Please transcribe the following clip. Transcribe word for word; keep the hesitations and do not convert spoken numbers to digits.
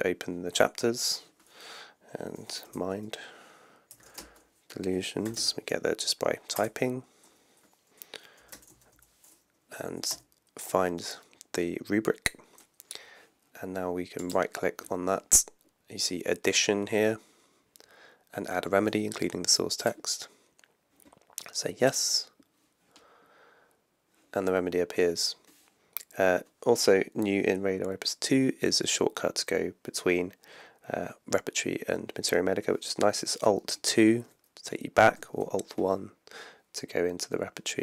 open the chapters and mind delusions. We get there just by typing, and find the rubric, and now we can right click on that. You see addition here, and add a remedy including the source text. Say yes, and the remedy appears. Uh, also new in Radar Opus two is a shortcut to go between uh, Repertory and Materia Medica, which is nice. It's Alt two to take you back, or Alt one to go into the Repertory.